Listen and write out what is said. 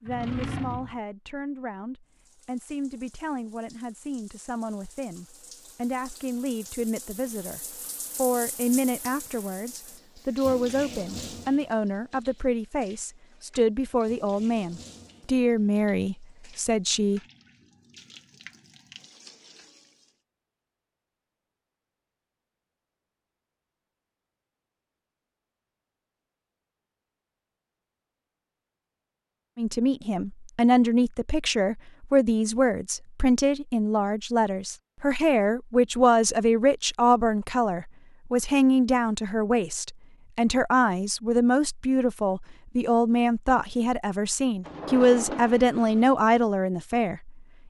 Then the small head turned round and seemed to be telling what it had seen to someone within, and asking leave to admit the visitor. For a minute afterwards the door was opened, and the owner of the pretty face stood before the old man. "Dear Mary," said she, to meet him, and underneath the picture were these words, printed in large letters. Her hair, which was of a rich auburn color, was hanging down to her waist, and her eyes were the most beautiful the old man thought he had ever seen. He was evidently no idler in the fair.